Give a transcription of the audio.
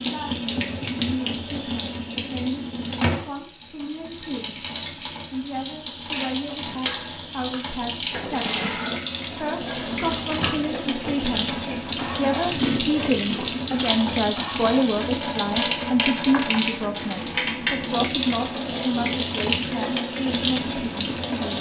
I will have 7. First one finish with 3 times. The other 3 fillings. Again does spoiler work with fly and put deep into box net. But box is not too much place and